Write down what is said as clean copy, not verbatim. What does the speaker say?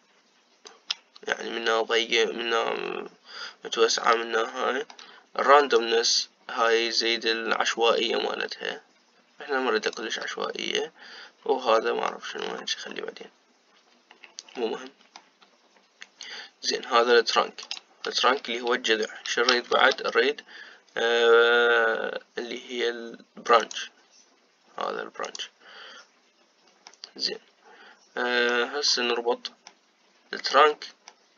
يعني منها ضيق منها متوسعة منها هاي. الراندومنس هاي يزيد العشوائية مالتها، احنا ما نريدها كلش عشوائية. وهذا ما اعرف شنو هيك خليه بعدين مو مهم. زين هذا الترانك اللي هو الجذع. شو نريد بعد؟ نريد اللي هي البرانش، هذا البرانش. زين هسه نربط الترانك